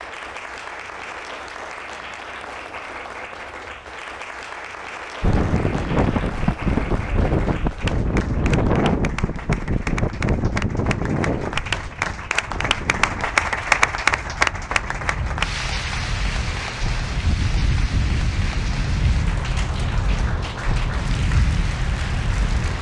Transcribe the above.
(no speech)